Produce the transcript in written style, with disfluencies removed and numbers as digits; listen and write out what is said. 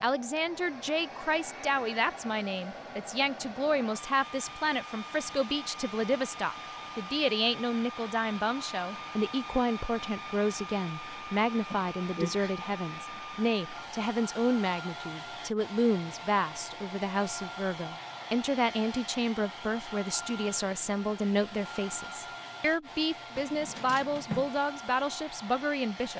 Alexander J. Christ Dowie, that's my name. That's yanked to glory most half this planet from Frisco Beach to Vladivostok. The deity ain't no nickel-dime bum show. And the equine portent grows again, magnified in the deserted heavens, nay, to heaven's own magnitude, till it looms vast over the house of Virgo. Enter that antechamber of birth where the studious are assembled and note their faces. Beer, beef, business, Bibles, bulldogs, battleships, buggery, and bishop.